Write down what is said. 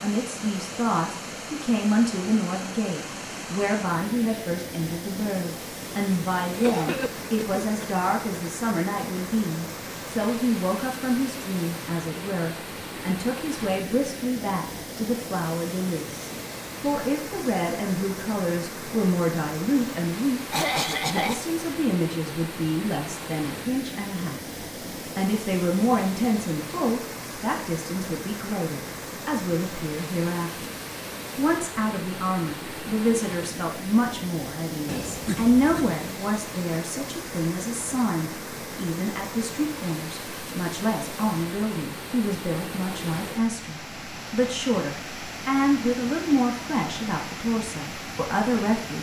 amidst these thoughts, he came unto the north gate, whereby he had first entered the burg, and by then it was as dark as the summer night would be. So he woke up from his dream, as it were, and took his way briskly back to the Flower de Lis. For if the red and blue colors were more dilute and weak, the distance of the images would be less than a pinch and a half. And if they were more intense and full, that distance would be greater, as will appear hereafter. Once out of the armor, the visitors felt much more at ease, and nowhere was there such a thing as a sign, even at the street corners, much less on the building. He was built much like Esther, but shorter, and with a little more flesh about the torso. For other refuge